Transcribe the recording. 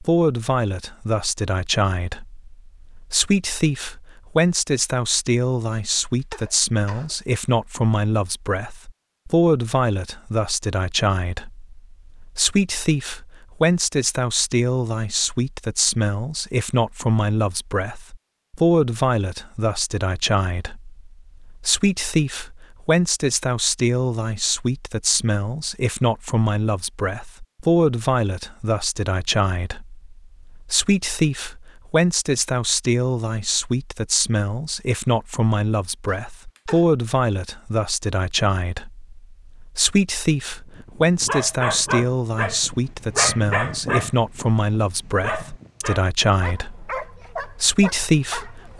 Forward, violet, thus did I chide. Sweet thief, whence didst thou steal thy sweet that smells, if not from my love's breath? Forward, violet, thus did I chide. Sweet thief, whence didst thou steal thy sweet that smells, if not from my love's breath? Forward, violet, thus did I chide. Sweet thief, whence didst thou steal thy sweet that smells, if not from my love's breath? Forward, violet, thus did I chide. Sweet thief, whence didst thou steal thy sweet that smells, if not from my love's breath? Forward, violet, thus did I chide. Sweet thief, whence didst thou steal thy sweet that smells, if not from my love's breath? Did I chide. Sweet thief,